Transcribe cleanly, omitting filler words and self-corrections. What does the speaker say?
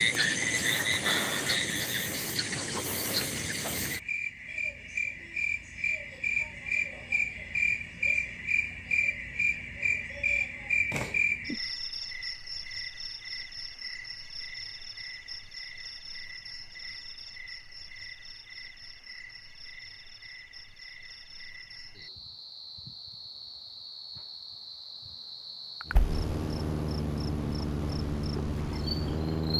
(no speech)